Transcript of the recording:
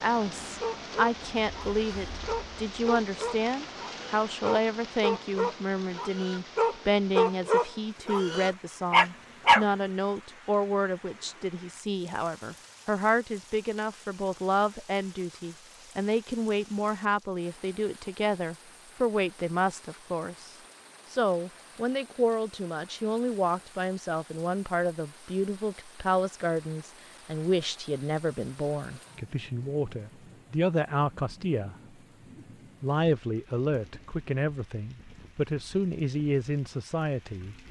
Alice, I can't believe it. Did you understand? How shall I ever thank you, murmured Denis, bending as if he too read the song. Not a note or word of which did he see, however. Her heart is big enough for both love and duty, and they can wait more happily if they do it together, for wait they must, of course. So, when they quarreled too much, he only walked by himself in one part of the beautiful palace gardens, and wished he had never been born. A fish in water. The other Al Castilla, lively, alert, quick in everything, but as soon as he is in society,